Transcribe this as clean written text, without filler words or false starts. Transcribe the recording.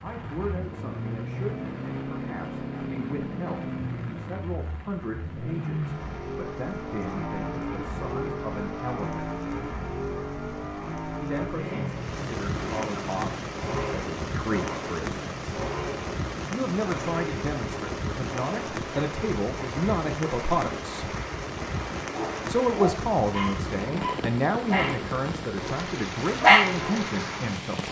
I blurted out something that should, perhaps, be withheld several hundred pages, but that damn thing was the size of an elephant. He then proceeds to consider calling off the creek, for instance. You have never tried to demonstrate with hypnotic that a table is not a hippopotamus. So it was called in its day, and now we have an occurrence that attracted a great deal of attention in film.